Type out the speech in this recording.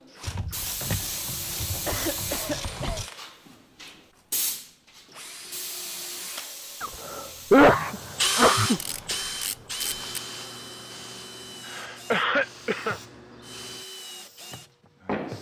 (no speech)